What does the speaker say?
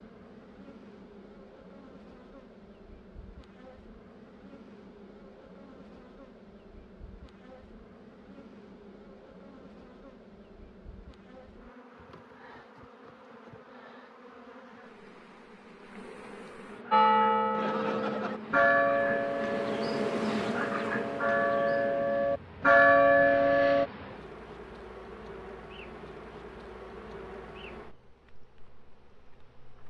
(no speech)